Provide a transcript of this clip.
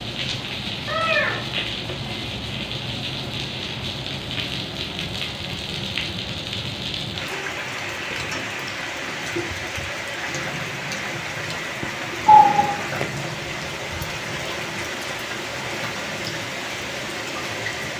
(no speech)